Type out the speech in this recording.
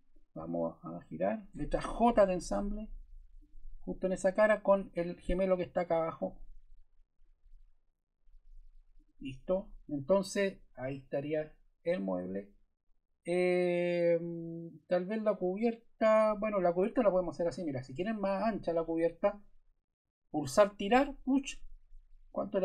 Vamos a girar. Letra J de ensamble. Justo en esa cara con el gemelo que está acá abajo. Listo. Entonces ahí estaría el mueble. Tal vez la cubierta. Bueno, la cubierta la podemos hacer así. Mira, si quieren más ancha la cubierta, pulsar tirar, push. ¿Cuánto era?